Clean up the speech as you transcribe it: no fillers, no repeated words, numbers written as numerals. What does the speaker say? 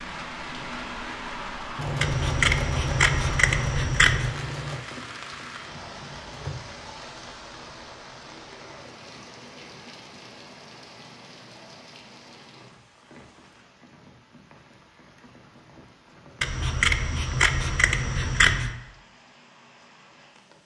(no speech)